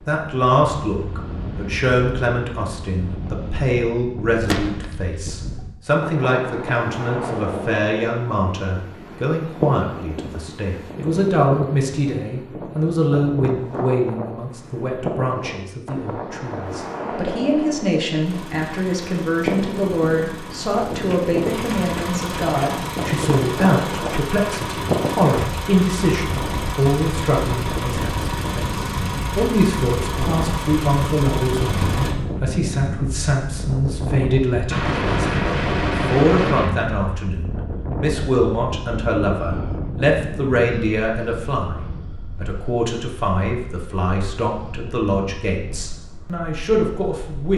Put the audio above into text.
That last look had shown Clement Austin a pale, resolute face, something like the countenance of a fair young martyr going quietly to the stake. It was a dull, misty day, and there was a low wind wailing amongst the wet branches of the old trees. But he and his nation, after his conversion to the Lord, sought to obey the commandments of God. She saw doubt, perplexity, horror, indecision, all struggling in his handsome face. All these thoughts passed through Uncle Lovell's mind as he sat with Sampson's faded letter in his hand. 4 o'clock that afternoon, Miss Wilmot and her lover left the Reindeer and a Fly. At 4:45, the Fly stopped at the lodge gates. "I should of course wish